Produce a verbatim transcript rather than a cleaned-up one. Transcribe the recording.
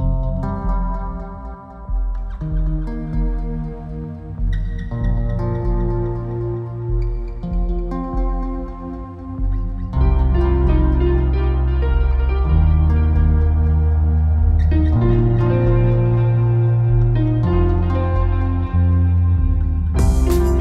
(no speech)